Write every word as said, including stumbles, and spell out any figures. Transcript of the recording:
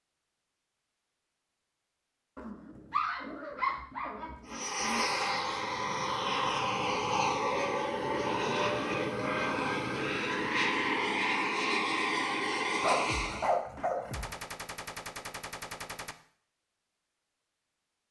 (no speech)